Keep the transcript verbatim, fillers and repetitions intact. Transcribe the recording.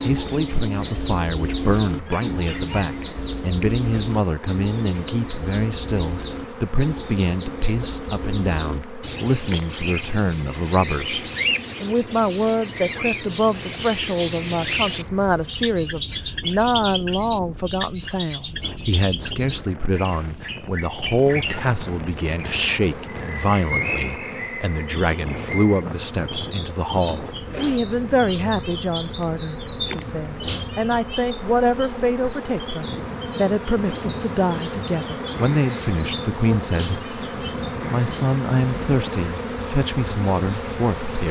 hastily putting out the fire which burned brightly at the back, and bidding his mother come in and keep very still, the Prince began to pace up and down, listening for the return of the robbers. And with my words there crept above the threshold of my conscious mind a series of nine long-forgotten sounds. He had scarcely put it on when the whole castle began to shake violently, and the dragon flew up the steps into the hall. "We have been very happy, John Carter," she said, "and I think whatever fate overtakes us, that it permits us to die together." When they had finished, the Queen said, "My son, I am thirsty. Fetch me some water, work, dear."